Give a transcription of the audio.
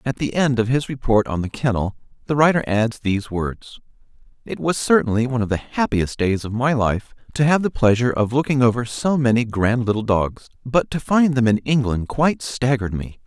At the end of his report on the kennel, the writer adds these words: "It was certainly one of the happiest days of my life to have the pleasure of looking over so many grand little dogs, but to find them in England quite staggered me.